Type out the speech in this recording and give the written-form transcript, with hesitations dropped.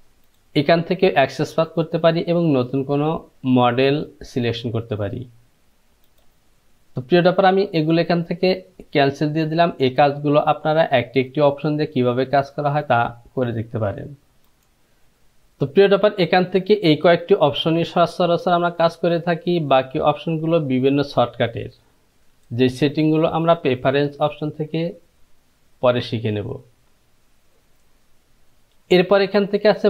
এখান থেকে access path করতে পারি এবং নতুন কোনো মডেল সিলেকশন করতে পারি। তো প্রিয় ডেভেলপার আমি এগুলো এখান থেকে ক্যান্সেল দিয়ে দিলাম। এই কাজগুলো আপনারা একটি একটি অপশন দিয়ে কিভাবে কাজ করা হয় তা করে দেখতে পারেন। তো প্রিয় ডেভেলপার এখান থেকে এই কয়েকটি অপশনই সচরাচর আমরা কাজ করে থাকি। বাকি অপশনগুলো বিভিন্ন শর্টকাটের, যে সেটিংগুলো আমরা প্রেফারেন্স অপশন থেকে পরে শিখে নেব। এরপর এখান থেকে আছে